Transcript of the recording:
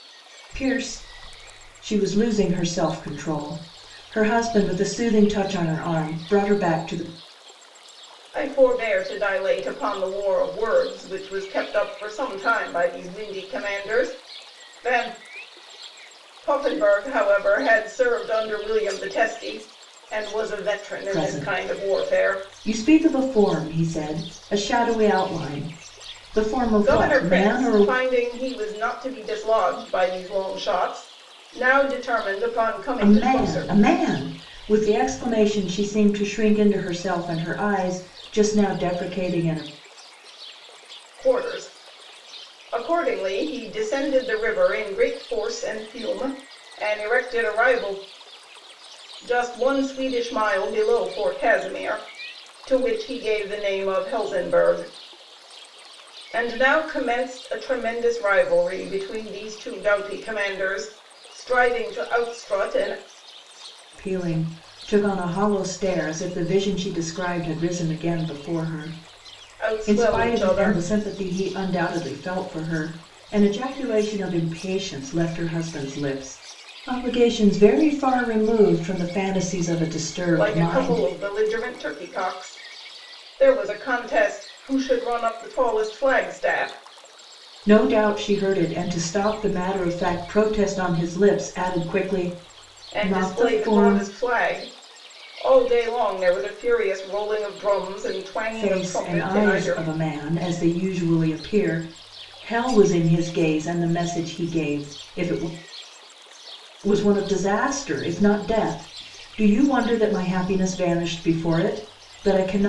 Pierce. She was losing her self-control. Her husband, with a soothing touch on her arm, brought her back to the... I forbear to dilate upon the war of words which was kept up for some time by these windy commanders. Then, Poffenburg, however, had served under William the Testy, and was a veteran in this kind of warfare. You speak of a form, he said, a shadowy outline. The form of Governor what, man or... finding he was not to be dislodged by these long shots, now determined upon coming to closer. A man! With the exclamation, she seemed to shrink into herself, and her eyes, just now deprecating in her quarters. Accordingly, he descended the river in great force and fume, and erected a rival just 1 Swedish mile below Fort Casimir, to which he gave the name of Helsingborg. And now commenced a tremendous rivalry between these two doughty commanders, striving to outstrut and... Peeling took on a hollow stare, as if the vision she described had risen again before her. In spite of the sympathy he undoubtedly felt for her, an ejaculation of impatience left her husband's lips. Obligations very far removed from the fantasies of a disturbed mind. Like a couple of belligerent turkey-cocks. There was a contest who should run up the tallest flagstaff. No doubt she heard it, and to stop the matter-of-fact protest on his lips, added quickly, and displayed the broadest flag. All day long there was a furious rolling of drums and twanging of trumpet and eyes of a man, as they usually appear. Hell was in his gaze, and the message he gave, if it was one of disaster, if not death. Do you wonder that my happiness vanished before it? That I cannot